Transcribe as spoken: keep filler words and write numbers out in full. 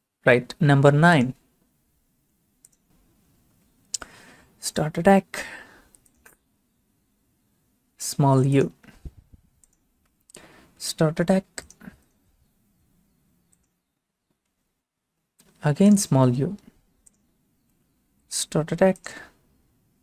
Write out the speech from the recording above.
Right, number nine. Start attack. Small u. Start attack. Again small u. Start attack.